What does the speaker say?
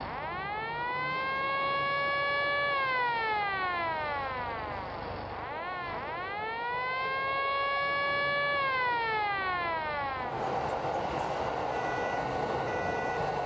(no speech)